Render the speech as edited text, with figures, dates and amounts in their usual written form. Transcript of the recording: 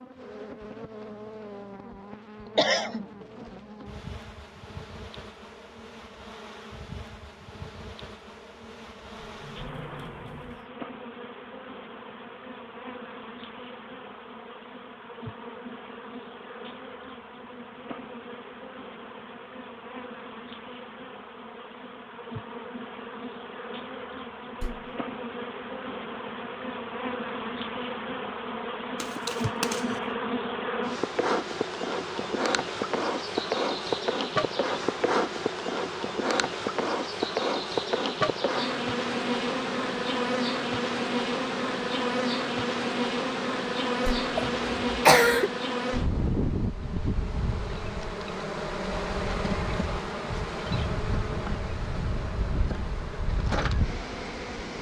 (no speech)